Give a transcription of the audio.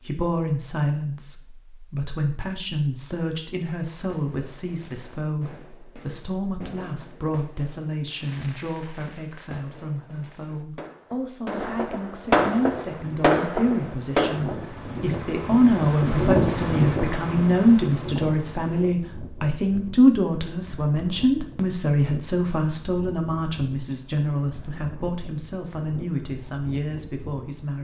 He bore in silence; but when passion Surged in her soul with ceaseless foam, The storm at last brought desolation, And drove her exile from her home. Also that I can accept no second or inferior position. If the honour were proposed to me Of becoming known to Mr. Dorrit's family, I think 2 daughters were mentioned. Mysseri had so far stolen a march on Mrs. General as to have bought himself an annuity some years before his marriage.